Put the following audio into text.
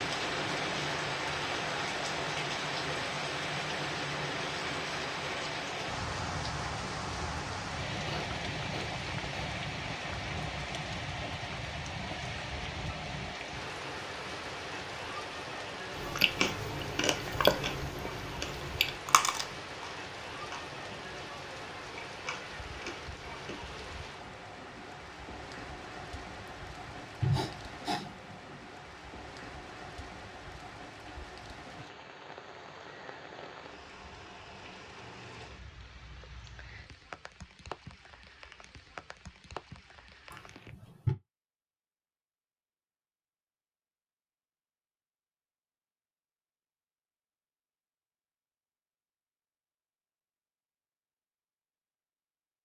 (no speech)